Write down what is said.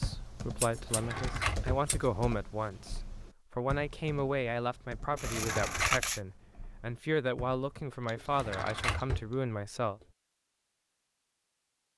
replied Telemachus. I want to go home at once. For when I came away, I left my property without protection, and fear that while looking for my father, I shall come to ruin myself.